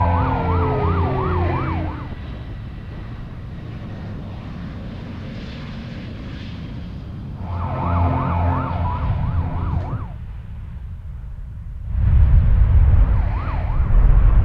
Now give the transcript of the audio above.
(no speech)